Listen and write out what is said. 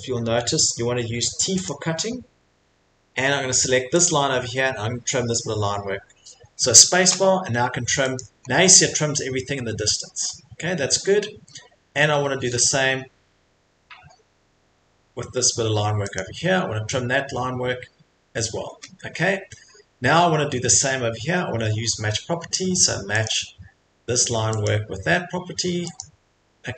you'll notice you want to use T for cutting, and I'm going to select this line over here and I'm going to trim this bit of line work. So spacebar, and now I can trim. Now you see it trims everything in the distance. Okay, that's good. And I want to do the same with this bit of line work over here. I want to trim that line work as well. Okay, now I want to do the same over here. I want to use match property, so match this line work with that property.